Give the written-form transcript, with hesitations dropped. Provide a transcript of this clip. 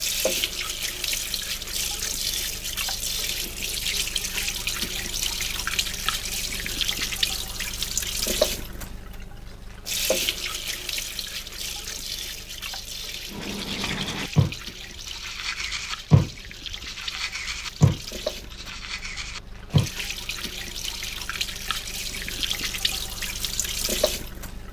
(no speech)